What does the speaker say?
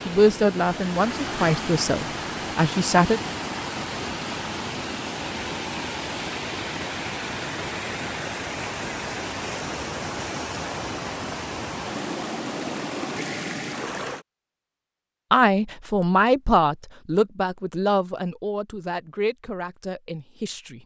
She burst out laughing once or twice to herself, as she sat I, for my part, look back with love and awe to that great character in history.